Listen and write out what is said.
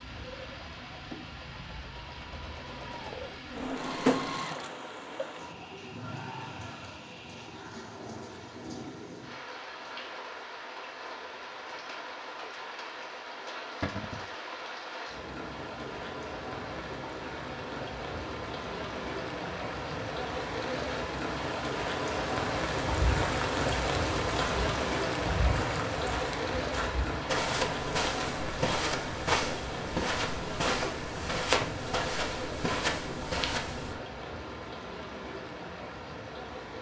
(no speech)